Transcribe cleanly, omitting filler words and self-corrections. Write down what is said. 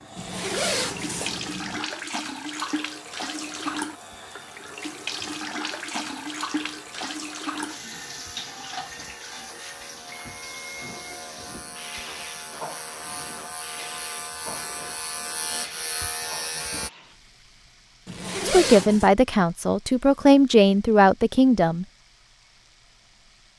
Were given by the council to proclaim Jain throughout the kingdom.